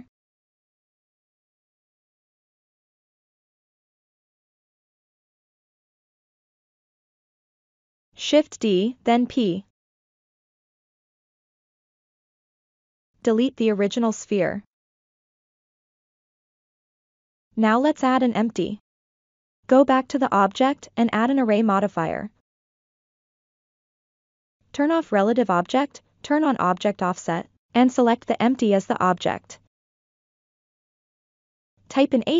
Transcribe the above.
Shift D, then P. Delete the original sphere. Now let's add an empty. Go back to the object and add an array modifier. Turn off relative object, turn on object offset, and select the empty as the object. Type in